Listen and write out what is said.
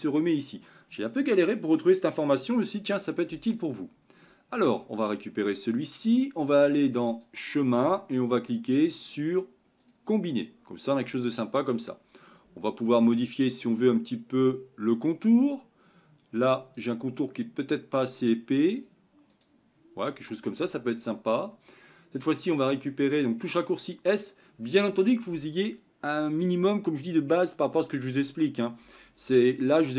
se remet ici. J'ai un peu galéré pour retrouver cette information, je me suis dit, tiens, ça peut être utile pour vous. Alors, on va récupérer celui-ci, on va aller dans chemin et on va cliquer sur combiner. Comme ça, on a quelque chose de sympa comme ça. On va pouvoir modifier, si on veut, un petit peu le contour. Là, j'ai un contour qui est peut-être pas assez épais. Voilà, quelque chose comme ça, ça peut être sympa. Cette fois-ci, on va récupérer, donc touche raccourci S. Bien entendu que vous ayez un minimum, comme je dis, de base par rapport à ce que je vous explique. Hein. Là, je vous